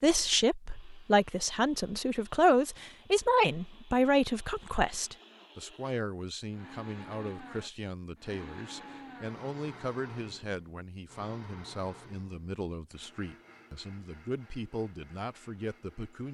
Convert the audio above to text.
This ship, like this handsome suit of clothes, is mine by right of conquest." The squire was seen coming out of Christian the tailor's, and only covered his head when he found himself in the middle of the street. The good people did not forget the peculiar